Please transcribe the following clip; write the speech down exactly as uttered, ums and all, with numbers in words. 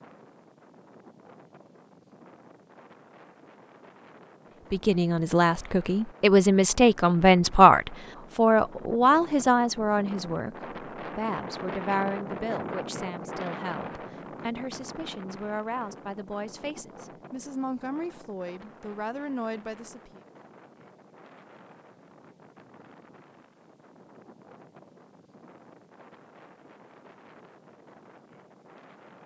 beginning on his last cookie. It was a mistake on Ben's part, for while his eyes were on his work, Babs were devouring the bill which Sam still held, and her suspicions were aroused by the boys' faces. Missus Montgomery Floyd, though rather annoyed by this appeal,